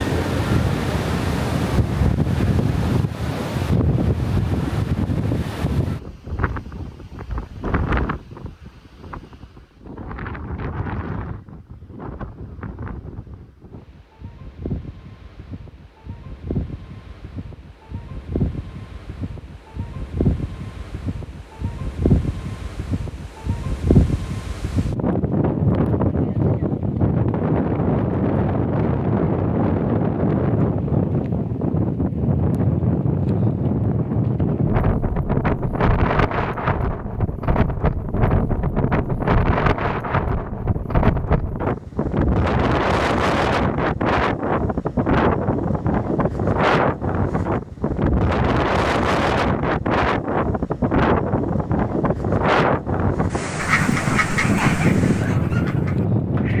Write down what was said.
(no speech)